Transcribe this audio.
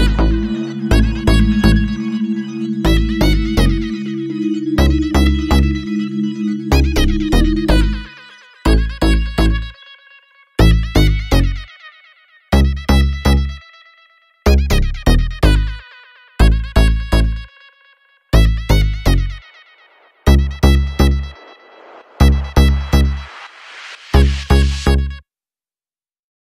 (no speech)